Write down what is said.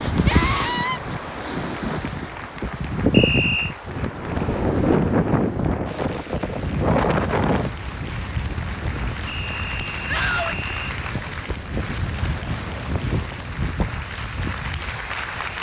(no speech)